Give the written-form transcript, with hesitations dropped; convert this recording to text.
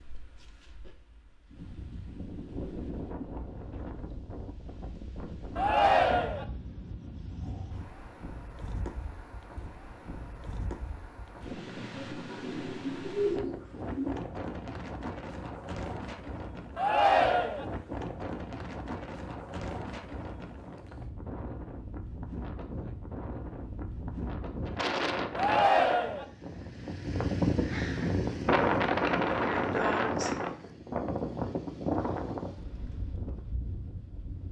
(no speech)